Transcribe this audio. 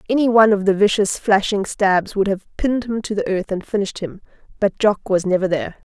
Any one of the vicious flashing stabs would have pinned him to the earth and finished him, but Jock was never there.